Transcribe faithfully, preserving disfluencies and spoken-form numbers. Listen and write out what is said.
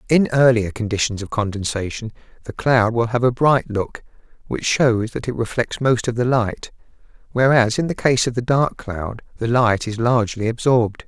In earlier conditions of condensation, the cloud will have a bright look, which shows that it reflects most of the light, whereas in the case of the dark cloud, the light is largely absorbed.